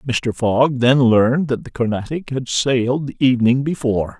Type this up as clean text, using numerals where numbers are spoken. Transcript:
Mr. Fogg then learned that the Carnatic had sailed the evening before.